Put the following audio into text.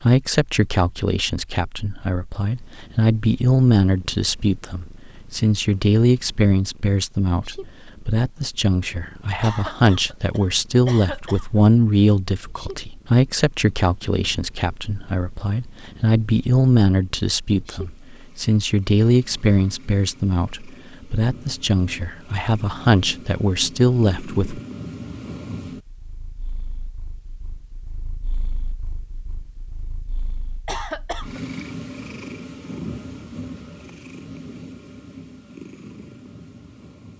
"I accept your calculations, Captain," I replied, "and I'd be ill-mannered to dispute them, since your daily experience bears them out. But at this juncture, I have a hunch that we're still left with one real difficulty." "I accept your calculations, Captain," I replied, "and I'd be ill-mannered to dispute them, since your daily experience bears them out. But at this juncture, I have a hunch that we're still left with..."